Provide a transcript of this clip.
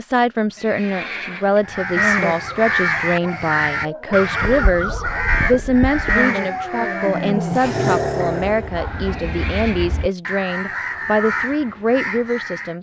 Aside from certain relatively small stretches drained by coast rivers, this immense region of tropical and subtropical America east of the Andes is drained by the three great river systems